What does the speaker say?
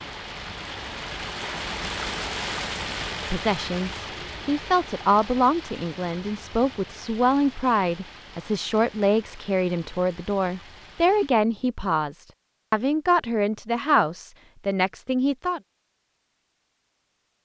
Possessions. He felt it all belonged to England and spoke with swelling pride as his short legs carried him toward the door. There again he paused. Having got her into the house, the next thing he thought